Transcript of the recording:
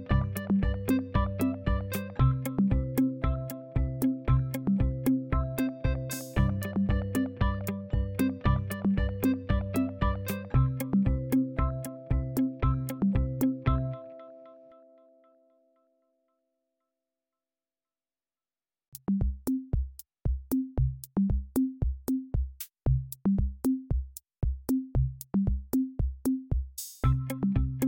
(no speech)